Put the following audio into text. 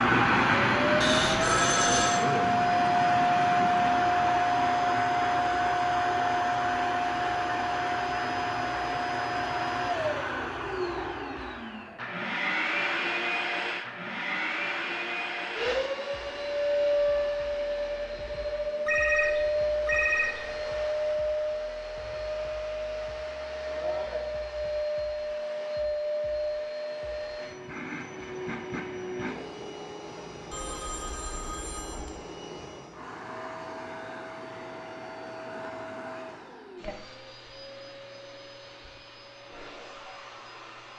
(no speech)